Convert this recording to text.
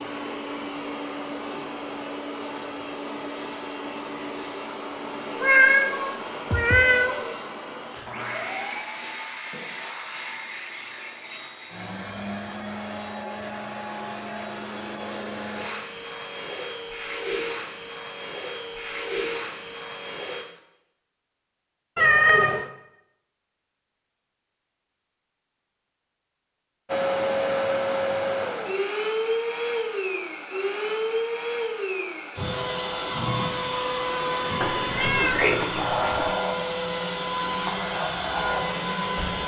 (no speech)